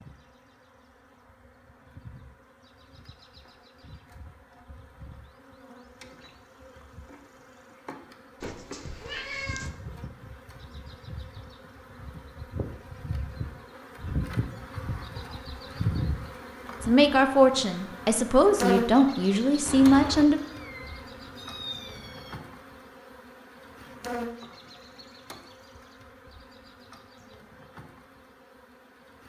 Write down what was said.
To make our fortune. I suppose you don't usually see much under...